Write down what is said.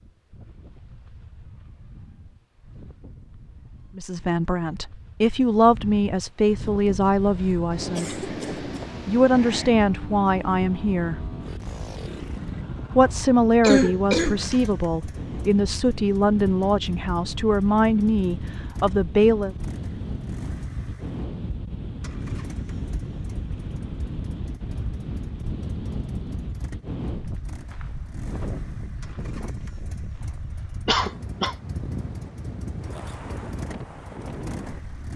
Mrs. Van Brandt. If you loved me as faithfully as I love you, I said, you would understand why I am here. What similarity was perceivable in the sooty London lodging house to remind me of the bailiff?